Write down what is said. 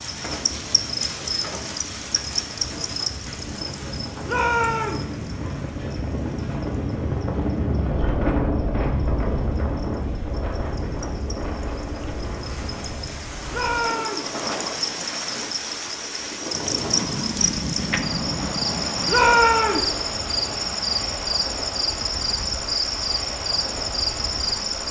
(no speech)